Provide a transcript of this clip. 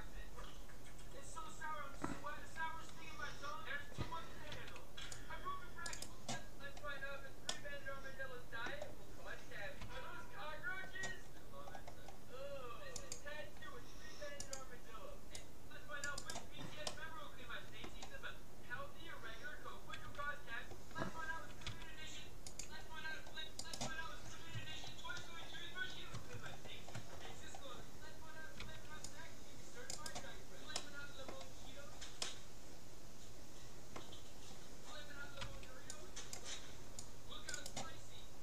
(no speech)